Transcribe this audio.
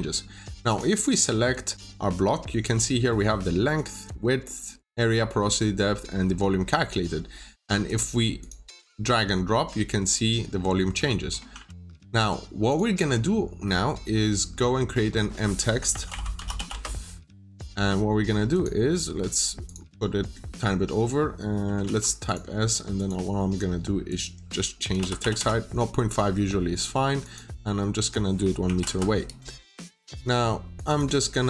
changes. Now, if we select our block, you can see here we have the length, width, area, porosity, depth, and the volume calculated. And if we drag and drop, you can see the volume changes. Now, what we're gonna do now is go and create an mText. And what we're gonna do is, let's put it a tiny bit over and let's type S, and then what I'm gonna do is just change the text height. 0.5 usually is fine, and I'm just gonna do it 1 meter away. Now I'm just gonna